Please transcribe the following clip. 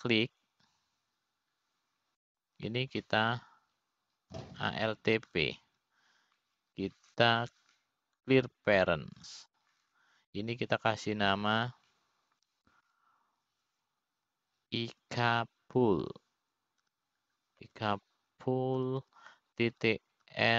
klik. Ini kita ALTP. Kita clear parents. Ini kita kasih nama ikapool. Ikapool.r